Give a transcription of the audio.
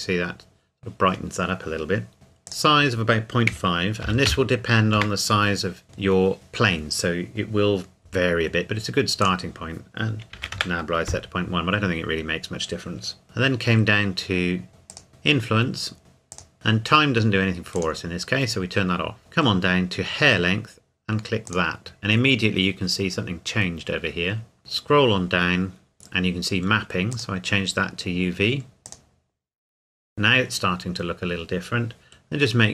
See, that sort of brightens that up a little bit. Size of about 0.5, and this will depend on the size of your plane, so it will vary a bit, but it's a good starting point. And nab I set to 0.1, but I don't think it really makes much difference. I then came down to influence, and time doesn't do anything for us in this case, so we turn that off. Come on down to hair length and click that, and immediately you can see something changed over here. Scroll on down and you can see mapping, so I changed that to UV. Now it's starting to look a little different. And just make